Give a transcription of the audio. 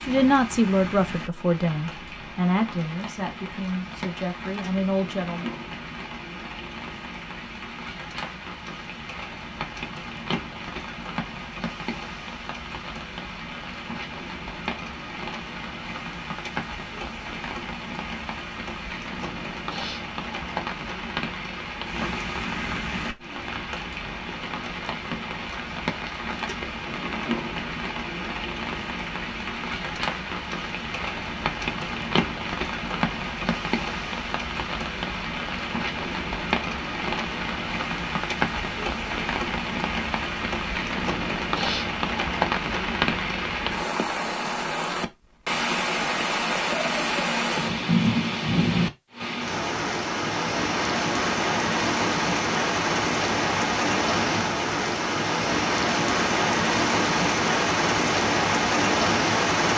She did not see Lord Rufford before dinner, and at dinner sat between Sir Geoffrey and an old gentleman.